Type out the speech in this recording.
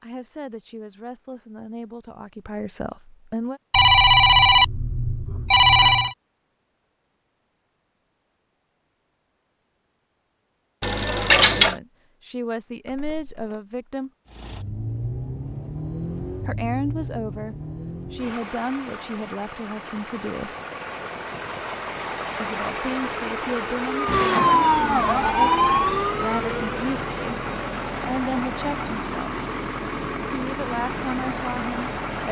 I have said that she was restless and unable to occupy herself, and when she was the image of a victim. Her errand was over. She had done what she had left her husband to do. Isabel thinks that if he had been on the street, he would have listened, rather confusedly, and then had checked himself. He knew that last time I saw him,